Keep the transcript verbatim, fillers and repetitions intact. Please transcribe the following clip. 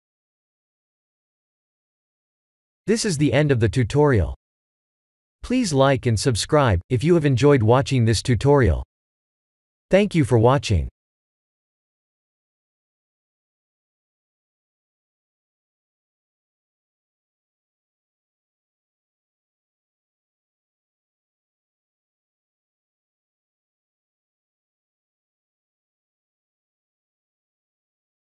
This is the end of the tutorial. Please like and subscribe if you have enjoyed watching this tutorial. Thank you for watching.